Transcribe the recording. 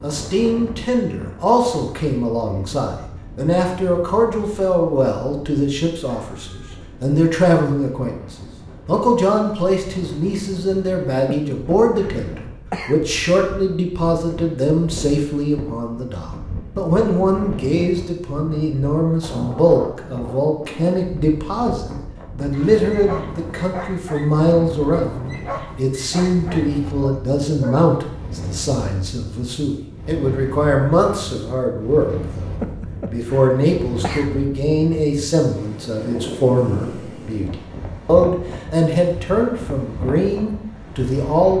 A steam tender also came alongside, and after a cordial farewell to the ship's officers and their traveling acquaintances, Uncle John placed his nieces and their baggage aboard the tender, which shortly deposited them safely upon the dock. But when one gazed upon the enormous bulk of volcanic deposit that littered the country for miles around, it seemed to equal a dozen mountains the size of Vesuvius. It would require months of hard work, though, before Naples could regain a semblance of its former beauty, and had turned from green to the all